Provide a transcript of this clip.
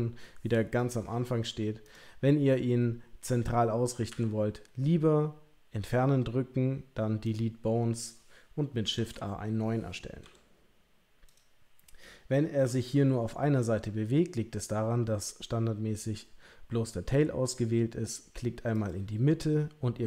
wieder ganz am Anfang steht. Wenn ihr ihn zentral ausrichten wollt, lieber entfernen drücken, dann Delete Bones und mit Shift A einen neuen erstellen. Wenn er sich hier nur auf einer Seite bewegt, liegt es daran, dass standardmäßig bloß der Tail ausgewählt ist. Klickt einmal in die Mitte und ihr